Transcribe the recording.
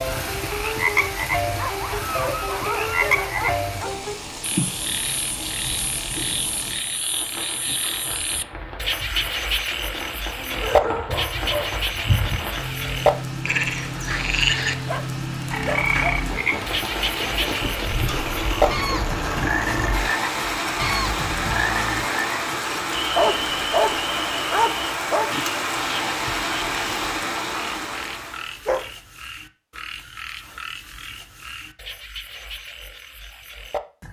(no speech)